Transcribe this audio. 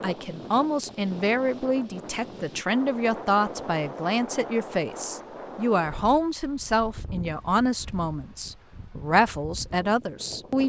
I can almost invariably detect the trend of your thoughts by a glance at your face. You are Holmes himself in your honest moments, Raffles at others."